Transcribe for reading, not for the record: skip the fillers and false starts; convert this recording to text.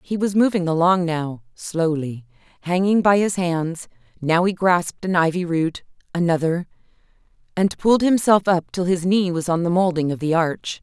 He was moving along now, slowly, hanging by his hands. Now he grasped an ivy root, another, and pulled himself up till his knee was on the molding of the arch.